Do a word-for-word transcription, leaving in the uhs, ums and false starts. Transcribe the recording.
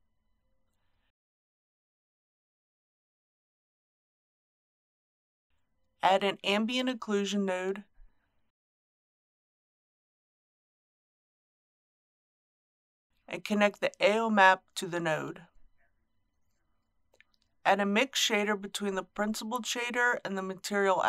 Add an ambient occlusion node and connect the A O map to the node. Add a mix shader between the principled shader and the material